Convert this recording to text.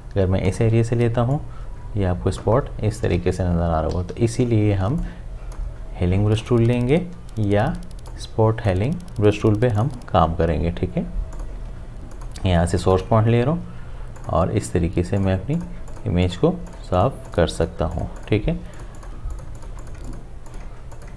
अगर मैं इस एरिया से लेता हूँ ये आपको स्पॉट इस तरीके से नज़र आ रहा होगा, तो इसीलिए हम हेलिंग ब्रश टूल लेंगे या स्पॉट हेलिंग ब्रश टूल पे हम काम करेंगे। ठीक है, यहाँ से सोर्स पॉइंट ले रहा हूँ और इस तरीके से मैं अपनी इमेज को साफ कर सकता हूँ। ठीक है,